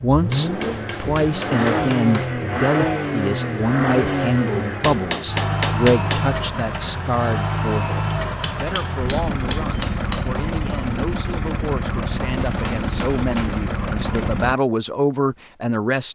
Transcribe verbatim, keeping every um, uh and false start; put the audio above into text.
Once, twice, and again, delicately as one might handle bubbles, Greg touched that scarred forehead. Better prolong the run, for in the end no silver horse would stand up against so many weapons that the battle was over and the rest